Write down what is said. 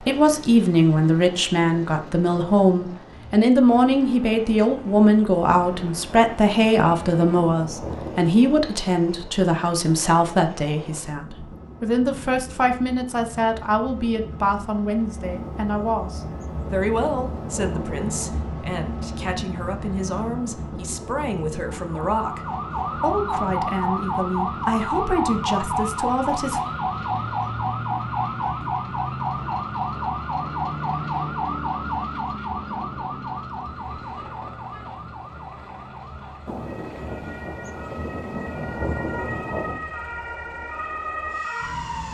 It was evening when the rich man got the mill home, and in the morning he bade the old woman go out and spread the hay after the mowers, and he would attend to the house himself that day, he said. Within the first 5 minutes I said, I will be at Bath on Wednesday, and I was. Very well, said the prince, and catching her up in his arms, he sprang with her from the rock. Oh, cried Anne eagerly, I hope I do justice to all that is...